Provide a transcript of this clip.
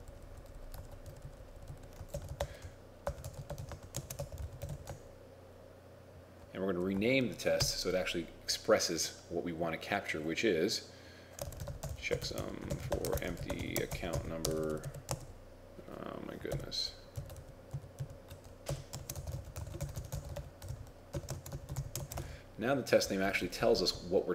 And we're going to rename the test so it actually expresses what we want to capture, which is checksum for empty account number. Oh my goodness. Now the test name actually tells us what we're